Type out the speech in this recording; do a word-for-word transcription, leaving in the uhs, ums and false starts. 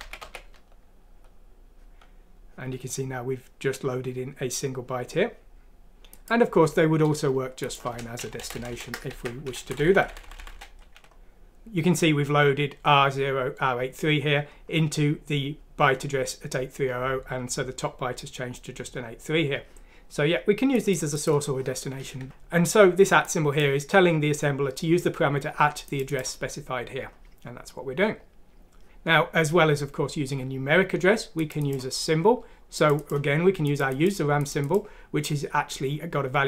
And you can see now we've just loaded in a single byte here. And of course they would also work just fine as a destination if we wish to do that. You can see we've loaded R zero, R eighty-three here into the byte address at eighty-three hundred, and so the top byte has changed to just an eighty-three here. So yeah, we can use these as a source or a destination. And so this at symbol here is telling the assembler to use the parameter at the address specified here. And that's what we're doing. Now, as well as, of course, using a numeric address, we can use a symbol. So again, we can use our use the RAM symbol, which is actually got a value